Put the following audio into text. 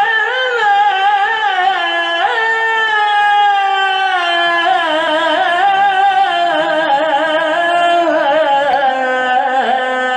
(no speech)